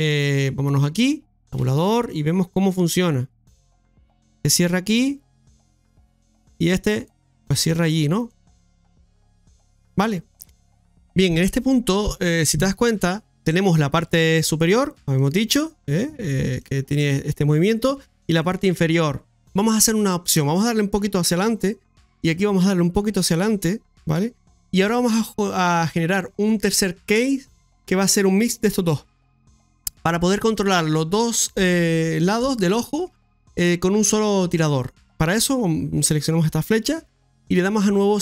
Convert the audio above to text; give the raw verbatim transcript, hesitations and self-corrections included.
Eh, vámonos aquí, tabulador, y vemos cómo funciona. Se cierra aquí. Y este, pues cierra allí, ¿no? Vale. Bien, en este punto, eh, si te das cuenta, tenemos la parte superior, como hemos dicho, eh, eh, que tiene este movimiento, y la parte inferior. Vamos a hacer una opción, vamos a darle un poquito hacia adelante, y aquí vamos a darle un poquito hacia adelante, ¿vale? Y ahora vamos a, a generar un tercer case, que va a ser un mix de estos dos, para poder controlar los dos eh, lados del ojo eh, con un solo tirador. Para eso seleccionamos esta flecha y le damos a nuevo